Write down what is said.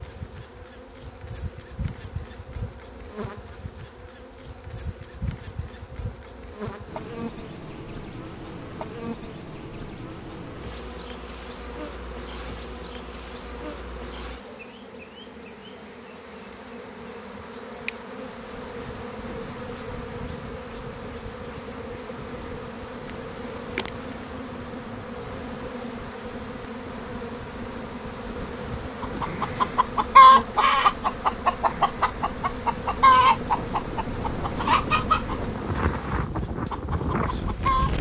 (no speech)